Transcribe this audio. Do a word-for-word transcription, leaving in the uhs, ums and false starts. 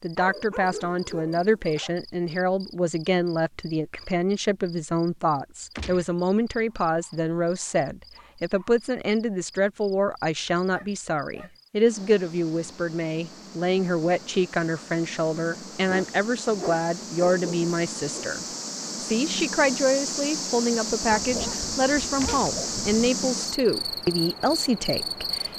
The doctor passed on to another patient, and Harold was again left to the companionship of his own thoughts. There was a momentary pause, then Rose said, "If it puts an end to this dreadful war, I shall not be sorry." "It is good of you," whispered May, laying her wet cheek on her friend's shoulder, "and I'm ever so glad you're to be my sister." "See," she cried joyously, holding up a package, "letters from home, and Naples too. Maybe Elsie take.